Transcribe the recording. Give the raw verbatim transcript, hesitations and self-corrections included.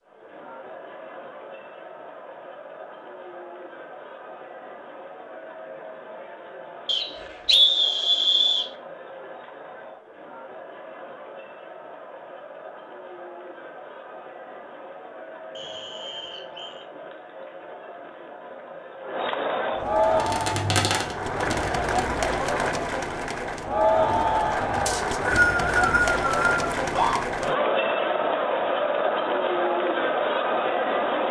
(no speech)